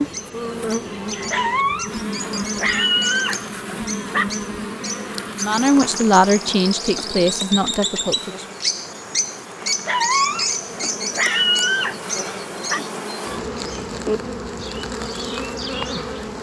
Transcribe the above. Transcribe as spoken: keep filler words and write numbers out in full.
The manner in which the latter change takes place is not difficult to describe.